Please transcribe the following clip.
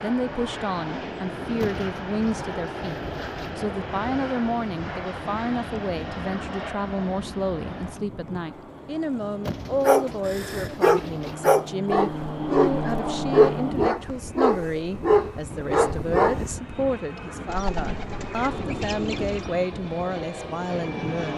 Then they pushed on, and fear gave wings to their feet, so that by another morning they were far enough away to venture to travel more slowly and sleep at night. In a moment, all the boys were upon him except Jimmy, who, out of sheer intellectual snobbery, as the rest averred, supported his father. Half the family gave way to more or less violent mirth.